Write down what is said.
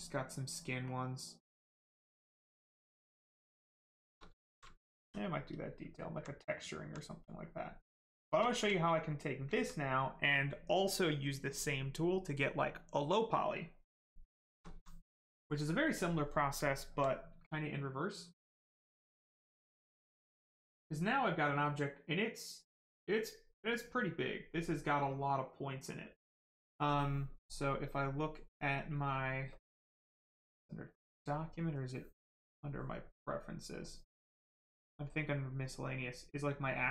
Just got some skin ones. I might do that detail, like a texturing or something like that. But I want to show you how I can take this now and also use the same tool to get like a low poly, which is a very similar process, but kind of in reverse. Because now I've got an object and it's pretty big. This has got a lot of points in it. So if I look at my under document, or is it under my preferences? I'm thinking miscellaneous is like my